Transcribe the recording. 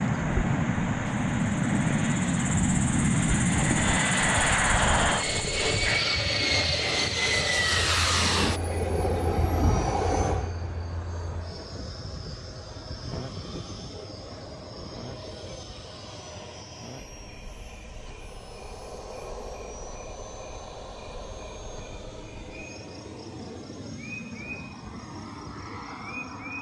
(no speech)